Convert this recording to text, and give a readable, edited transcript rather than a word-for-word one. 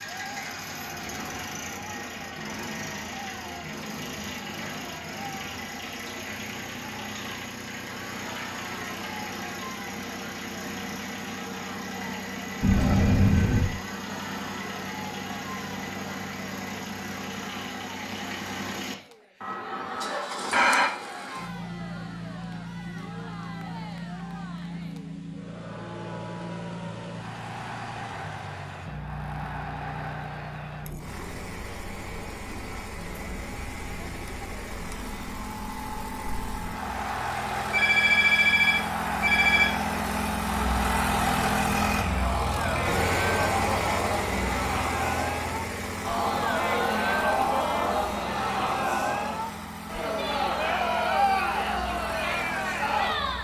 (no speech)